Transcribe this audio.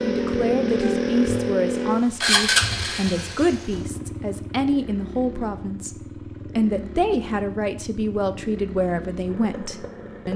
He declared that his beasts were as honest beasts and as good beasts as any in the whole province, and that they had a right to be well treated wherever they went.